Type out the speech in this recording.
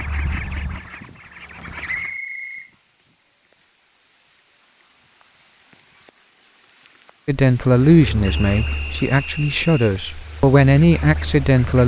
Accidental allusion is made, she actually shudders, or when any accidental